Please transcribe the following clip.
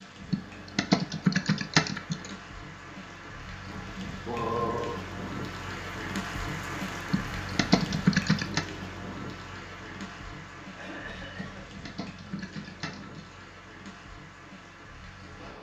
(no speech)